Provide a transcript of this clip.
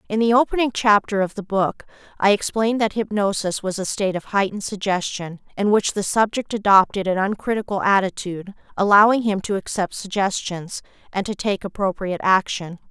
In the opening chapter of the book, I explained that hypnosis was a state of heightened suggestion in which the subject adopted an uncritical attitude, allowing him to accept suggestions and to take appropriate action.